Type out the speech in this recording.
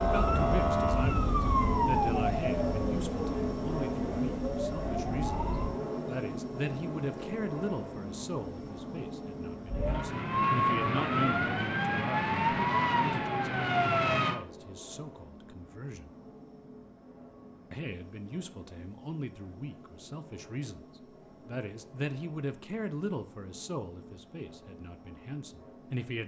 felt convinced, as I was, that De la Haye had been useful to him only through weak or selfish reasons; that is, that he would have cared little for his soul if his face had not been used, and if he had not known that he would derive important advantages out of having caused his so-called conversion. De la Haye had been useful to him only through weak or selfish reasons; that is, that he would have cared little for his soul if his face had not been handsome, and if he had